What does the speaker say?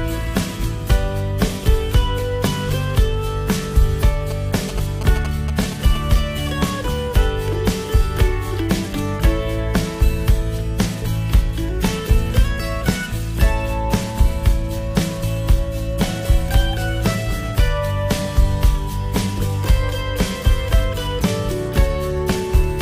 (no speech)